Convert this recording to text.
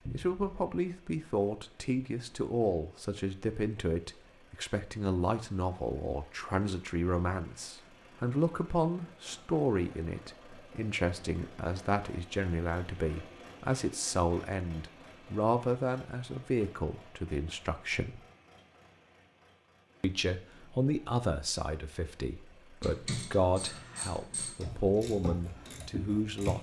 It would probably be thought tedious to all such as dip into it, expecting a light novel or transitory romance, and look upon story in it, interesting as that is generally allowed to be, as its sole end, rather than as a vehicle to the instruction. Creature on the other side of 50, but God help the poor woman to whose lot